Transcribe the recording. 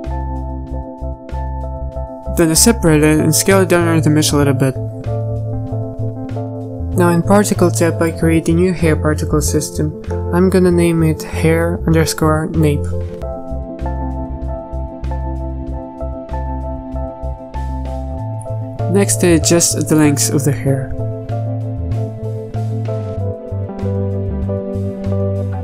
Then I separate it and scale it down under the mesh a little bit. Now in particle tab I create a new hair particle system. I'm gonna name it hair_nape. Next I adjust the length of the hair.